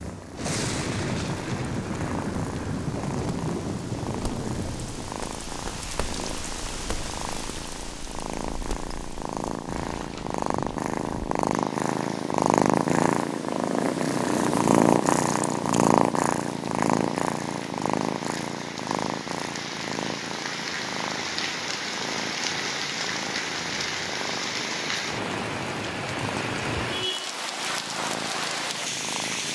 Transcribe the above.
(no speech)